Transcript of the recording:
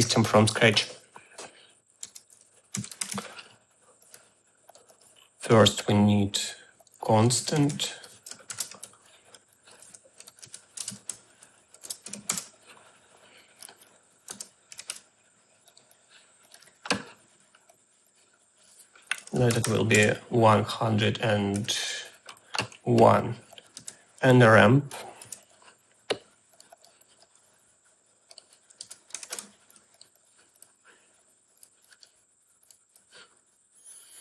system from scratch. First we need constant. That will be 101 and a ramp.